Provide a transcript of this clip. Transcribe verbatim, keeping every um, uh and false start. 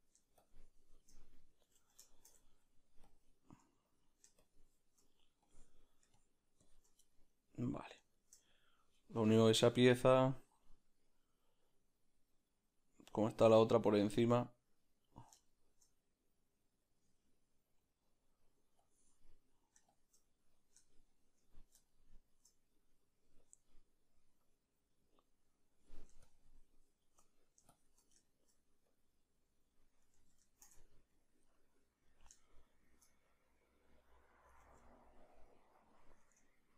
Vale. Lo único que esa pieza, como está la otra por encima,